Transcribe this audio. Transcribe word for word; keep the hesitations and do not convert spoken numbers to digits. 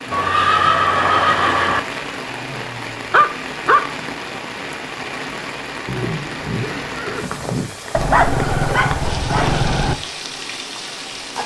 (no speech)